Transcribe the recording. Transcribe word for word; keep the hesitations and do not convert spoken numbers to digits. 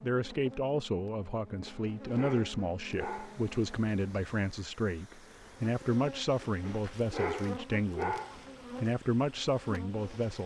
There escaped also of Hawkins's fleet another small ship, which was commanded by Francis Drake, and after much suffering both vessels reached England, and after much suffering both vessels